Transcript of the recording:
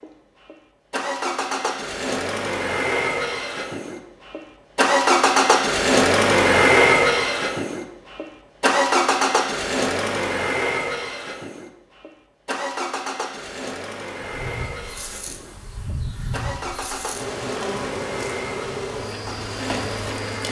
(no speech)